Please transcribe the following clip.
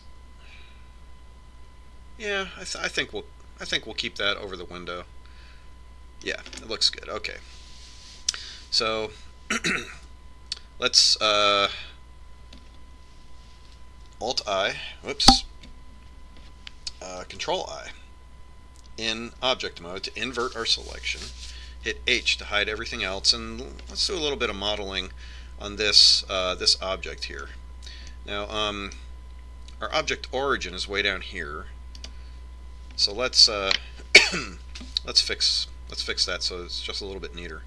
Yeah, I think we'll keep that over the window. Yeah, it looks good. Okay. So let's Alt-I, whoops, Control-I in object mode to invert our selection. Hit H to hide everything else, and let's do a little bit of modeling on this this object here. Now, our object origin is way down here, so let's let's fix that so it's just a little bit neater.